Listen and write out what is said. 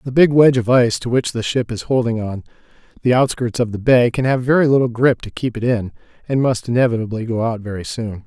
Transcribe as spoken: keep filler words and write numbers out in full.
The big wedge of ice to which the ship is holding on the outskirts of the bay can have very little grip to keep it in, and must inevitably go out very soon.